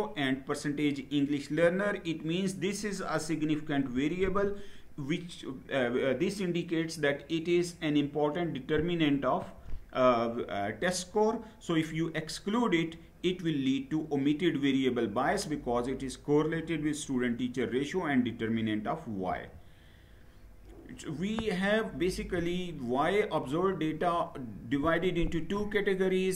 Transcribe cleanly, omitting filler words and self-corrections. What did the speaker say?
and percentage English learner, it means this is a significant variable which this indicates that it is an important determinant of test score. So if you exclude it, it will lead to omitted variable bias because it is correlated with student-teacher ratio and determinant of Y. We have basically Y observed data divided into two categories.